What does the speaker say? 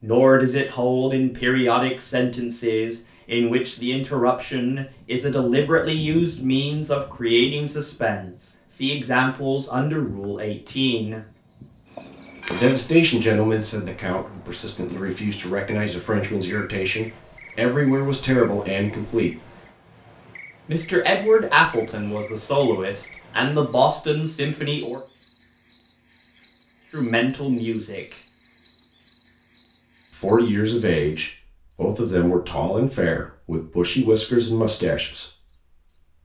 nor does it hold in periodic sentences in which the interruption is a deliberately used means of creating suspense. See examples under Rule 18. Devastation, gentlemen, said the Count, who persistently refused to recognize the Frenchman's irritation. Everywhere was terrible and complete. Mr. Edward Appleton was the soloist, and the Boston Symphony Orchestra instrumental music. 40 years of age. Both of them were tall and fair, with bushy whiskers and mustaches.